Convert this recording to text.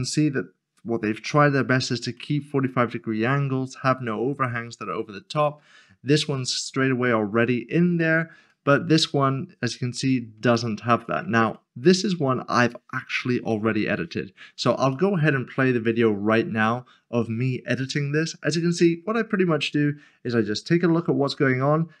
can see that what they've tried their best is to keep 45-degree angles, have no overhangs that are over the top. This one's straight away already in there, but this one, as you can see, doesn't have that. Now, this is one I've actually already edited. So I'll go ahead and play the video right now of me editing this. As you can see, what I pretty much do is I just take a look at what's going on,